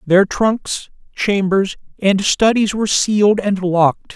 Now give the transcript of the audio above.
Their trunks, chambers, and studies were sealed and locked.